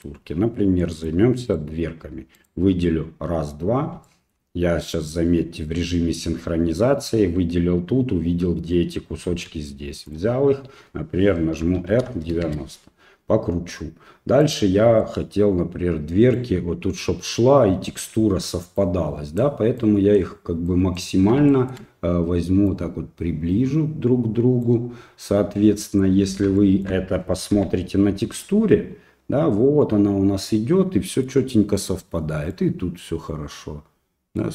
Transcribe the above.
структурки. Например, займемся дверками. Выделю 1, 2. Я сейчас, заметьте, в режиме синхронизации выделил тут, увидел, где эти кусочки здесь. Взял их, например, нажму R90. Покручу. Дальше я хотел, например, дверки вот тут, чтобы шла и текстура совпадалась, да, поэтому я их как бы максимально возьму, так вот приближу друг к другу. Соответственно, если вы это посмотрите на текстуре, да, вот она у нас идет и все четенько совпадает, и тут все хорошо.